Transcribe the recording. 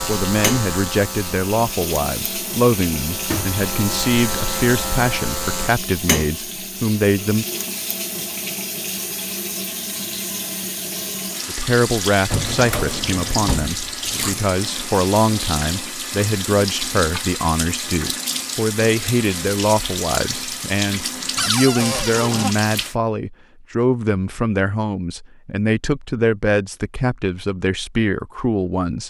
For the men had rejected their lawful wives, loathing them, and had conceived a fierce passion for captive maids, whom they The terrible wrath of Cypris came upon them, because, for a long time, they had grudged her the honors due. For they hated their lawful wives, and, yielding to their own mad folly, drove them from their homes, and they took to their beds the captives of their spear, cruel ones.